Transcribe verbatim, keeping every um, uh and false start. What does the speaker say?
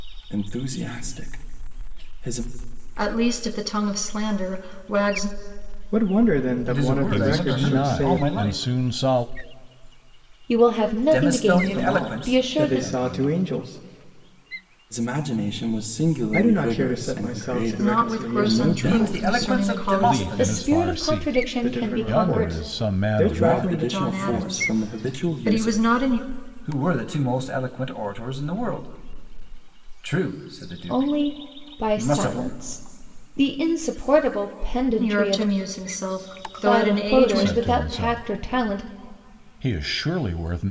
Enthusiastic. His... At least if the tongue of slander wags... What wonder, then, that one of the records should say... And soon saw... You will have nothing to gain from all. Be assured that they saw two angels. His imagination was singularly... I do not care to set myself to not with gross untruth concerning the cause. The spirit of contradiction can be conquered. They're traveling additional force from the habitual use. But he was not in... Who were the two most eloquent orators in the world? True, said the Duke. Only by silence. The insupportable pedantry of... Europe to amuse himself, though at an age without tact or talent... He is surely worth